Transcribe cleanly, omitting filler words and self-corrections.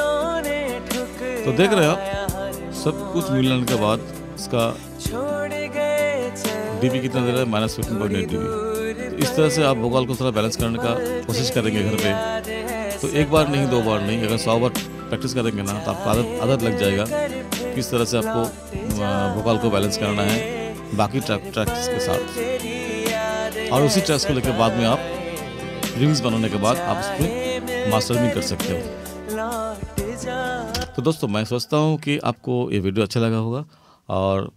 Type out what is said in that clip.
तो देख रहे हो आप, सब कुछ मिलने के बाद इसका डीबी कितना दे रहा है, -15.8 dB। तो इस तरह से आप वोकल को थोड़ा बैलेंस करने का कोशिश करेंगे घर पे, तो एक बार नहीं 2 बार नहीं, अगर 100 बार प्रैक्टिस करेंगे ना तो आपको आदत लग जाएगा किस तरह से आपको वोकल को बैलेंस करना है बाकी ट्रैक्स के साथ। और उसी ट्रैक्स को लेकर बाद में आप रिमिक्स बनाने के बाद आप उस पर मास्टरिंग कर सकते हो। तो दोस्तों मैं सोचता हूँ कि आपको ये वीडियो अच्छा लगा होगा, और